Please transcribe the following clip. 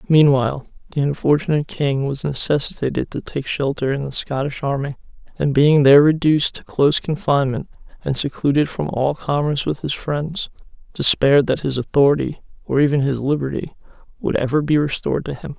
Meanwhile, the unfortunate king was necessitated to take shelter in the Scottish army, and being there reduced to close confinement and secluded from all commerce with his friends, despaired that his authority, or even his liberty, would ever be restored to him.